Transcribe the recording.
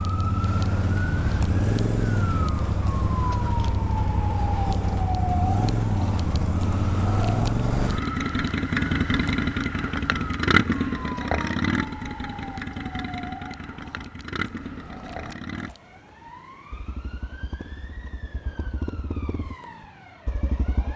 (no speech)